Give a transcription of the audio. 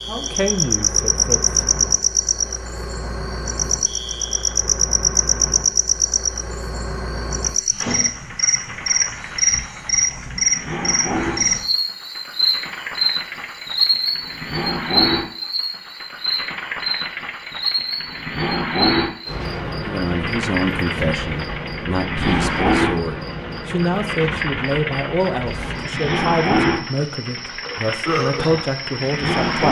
How came you, said Fritz. His own confession, not peace but a sword. She now said she would lay by all else, for she had tried what she could make of it. Thus, Anna told Jack to hold us up twice.